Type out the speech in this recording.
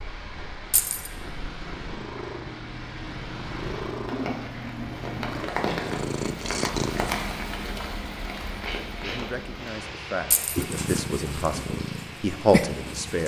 When he recognized the fact that this was impossible, he halted in despair.